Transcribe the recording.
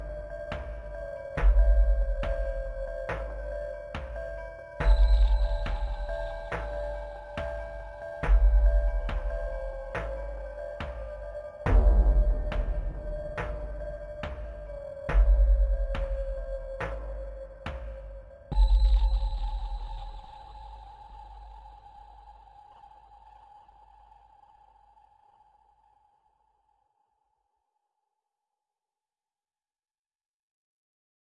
(no speech)